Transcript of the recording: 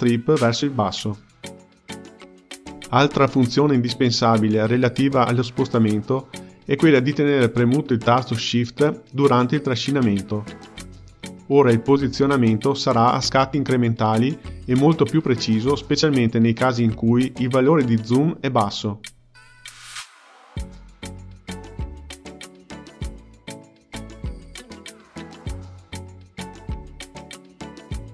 strip verso il basso. Altra funzione indispensabile relativa allo spostamento è quella di tenere premuto il tasto Shift durante il trascinamento. Ora il posizionamento sarà a scatti incrementali e molto più preciso, specialmente nei casi in cui il valore di zoom è basso.